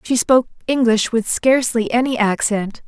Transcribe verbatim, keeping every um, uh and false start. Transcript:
She spoke English with scarcely any accent.